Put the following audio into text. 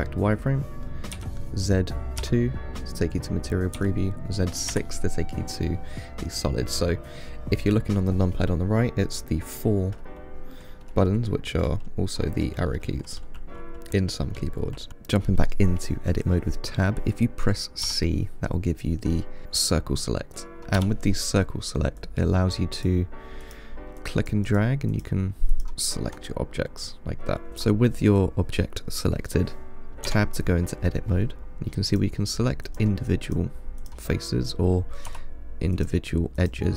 Back to wireframe. Z2 to take you to material preview. Z6 to take you to the solid. So if you're looking on the numpad on the right, it's the 4 buttons, which are also the arrow keys in some keyboards. Jumping back into edit mode with tab, if you press C, that will give you the circle select. And with the circle select, it allows you to click and drag, and you can select your objects like that. So with your object selected, tab to go into edit mode. You can see we can select individual faces or individual edges